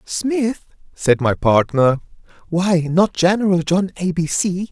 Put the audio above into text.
"Smith," said my partner. "Why not General John ABC?